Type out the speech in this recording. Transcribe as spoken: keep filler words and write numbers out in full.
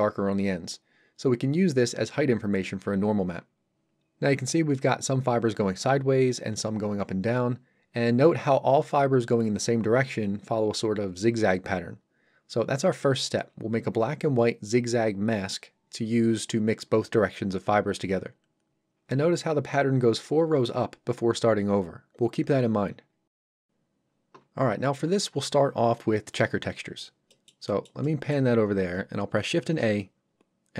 darker on the ends. So we can use this as height information for a normal map. Now you can see we've got some fibers going sideways and some going up and down. And note how all fibers going in the same direction follow a sort of zigzag pattern. So that's our first step. We'll make a black and white zigzag mask to use to mix both directions of fibers together. And notice how the pattern goes four rows up before starting over. We'll keep that in mind. Alright, now for this we'll start off with checker textures. So let me pan that over there and I'll press Shift and A